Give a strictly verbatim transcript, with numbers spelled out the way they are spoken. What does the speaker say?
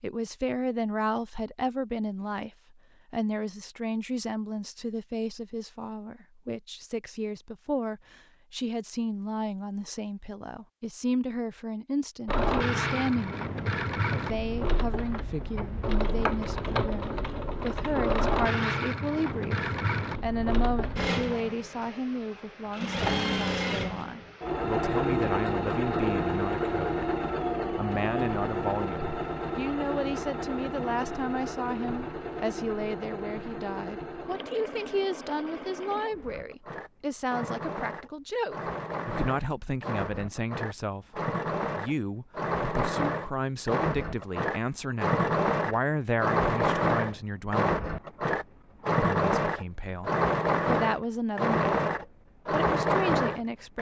It was fairer than Ralph had ever been in life, and there was a strange resemblance to the face of his father, which, six years before, she had seen lying on the same pillow. It seemed to her for an instant that he was standing there, a vague, hovering figure in the vagueness of the room. With her this parting was equally brief, and in a moment the two ladies saw him move with long steps across the lawn. You will tell me that I am a living being and not a code, a man and not a volume. Do you know what he said to me the last time I saw him, as he lay there where he died? What do you think he has done with his library? It sounds like a practical joke. You could not help thinking of it and saying to yourself, you, who pursue crime so vindictively, answer now, why are there unpunished crimes in your dwelling? Louise became pale. For that was another matter, but it was strangely inexpressive.